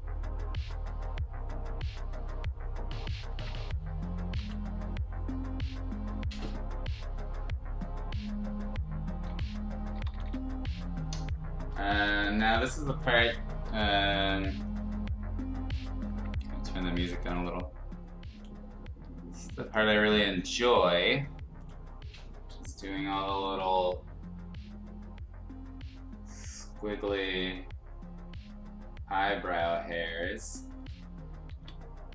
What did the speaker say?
Now this is the part, I'll turn the music down a little. This is the part I really enjoy. Just doing all the little squiggly eyebrow hairs.